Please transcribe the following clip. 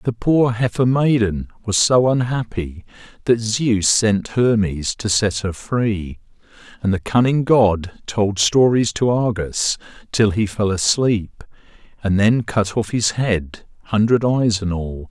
The poor heifer maiden was so unhappy that Zeus sent Hermes to set her free, and the cunning god told stories to Argus till he fell asleep, and then cut off his head, 100 eyes and all,